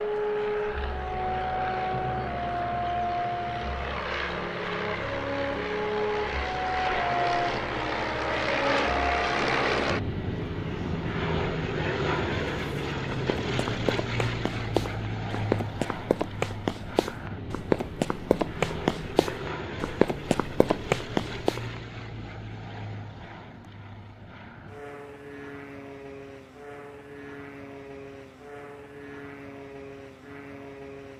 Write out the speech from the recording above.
(no speech)